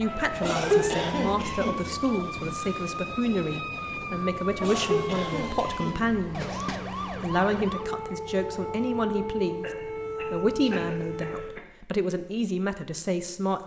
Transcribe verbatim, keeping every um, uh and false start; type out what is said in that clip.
You patronise, he said, master of the schools for the sake of his buffoonery, and make a rhetorician one of your pot companions, allowing him to cut his jokes on anyone he pleased. A witty man, no doubt, but it was an easy matter to say smart